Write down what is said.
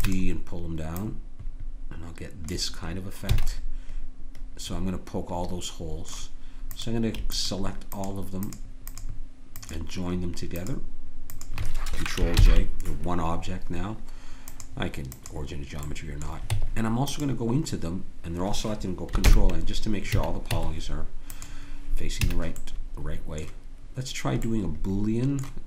D and pull them down, and I'll get this kind of effect. So I'm going to poke all those holes. So I'm going to select all of them and join them together. Control J, they're one object now. I can origin of geometry or not. And I'm also going to go into them, and they're all selected, and go Control N just to make sure all the polys are facing the right way. Let's try doing a Boolean